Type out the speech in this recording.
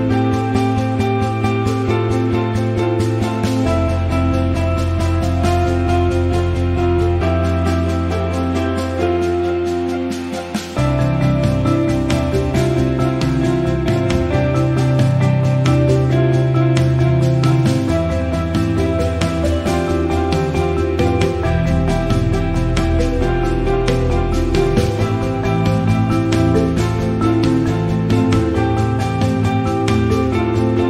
(no speech)